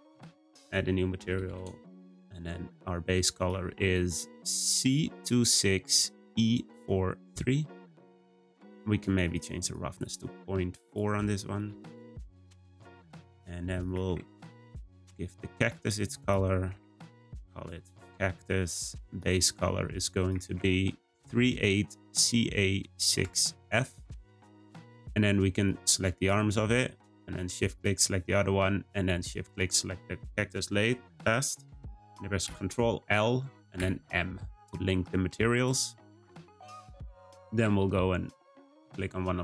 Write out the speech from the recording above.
add a new material, and then our base color is C26E43. We can maybe change the roughness to 0.4 on this one. And then we'll give the cactus its color, call it cactus. Base color is going to be 38CA6F. And then we can select the arms of it, and then shift click, select the other one, and then shift click, select the cactus latest. And press Ctrl L and then M to link the materials. Then we'll go and click on one of